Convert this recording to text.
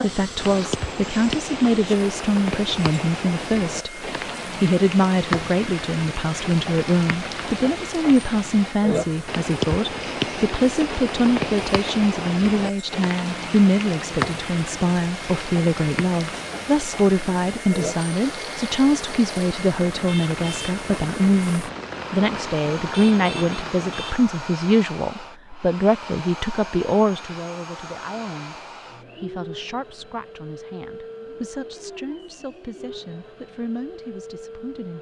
The fact was, the Countess had made a very strong impression on him from the first. He had admired her greatly during the past winter at Rome, but then it was only a passing fancy, as he thought, the pleasant platonic flirtations of a middle-aged man who never expected to inspire or feel a great love. Thus fortified and decided, Sir Charles took his way to the Hotel Madagascar about noon. The next day the Green Knight went to visit the princess as usual, but directly he took up the oars to row over to the island, he felt a sharp scratch on his hand. With such strange self-possession that for a moment he was disappointed in